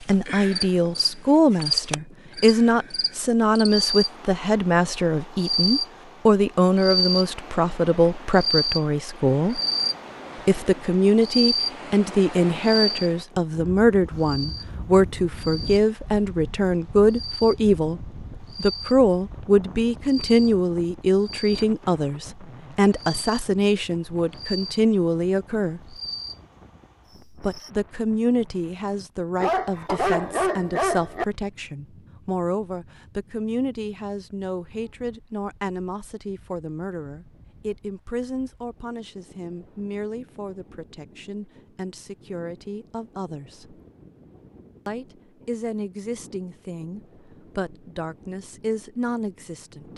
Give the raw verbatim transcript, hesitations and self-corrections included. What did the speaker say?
An ideal schoolmaster is not synonymous with the headmaster of Eton or the owner of the most profitable preparatory school. If the community and the inheritors of the murdered one were to forgive and return good for evil, the cruel would be continually ill-treating others, and assassinations would continually occur. But the community has the right of defense and of self-protection. Moreover, the community has no hatred nor animosity for the murderer. It imprisons or punishes him merely for the protection and security of others. Light is an existing thing, but darkness is non-existent.